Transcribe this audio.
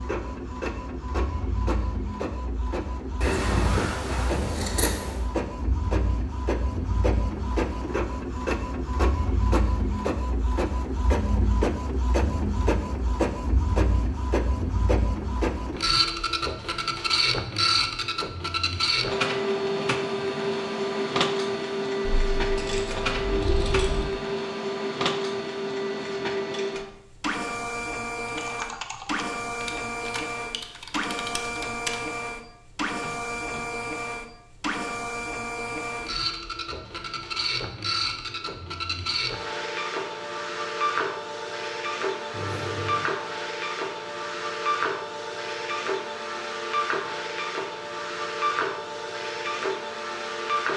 (no speech)